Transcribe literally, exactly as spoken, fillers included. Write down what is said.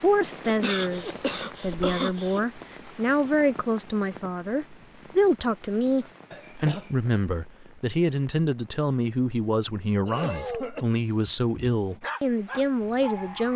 "Horse feathers," said the other boar, now very close to my father. "They'll talk to me." And remember that he had intended to tell me who he was when he arrived, only he was so ill. In the dim light of the jungle